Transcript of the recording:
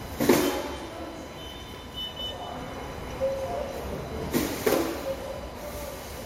(no speech)